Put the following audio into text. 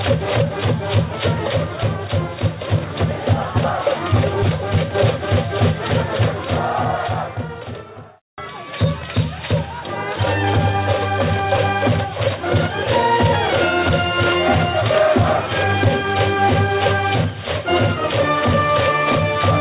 (no speech)